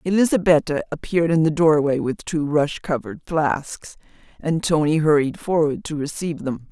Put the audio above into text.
Elisabetta appeared in the doorway with 2 rush-covered flasks, and Tony hurried forward to receive them.